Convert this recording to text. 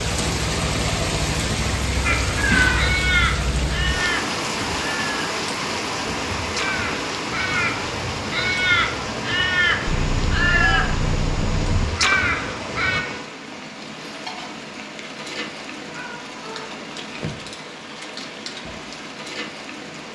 (no speech)